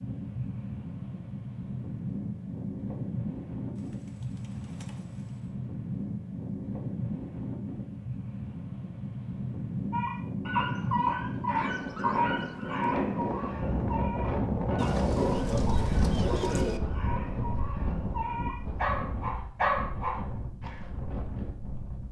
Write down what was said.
(no speech)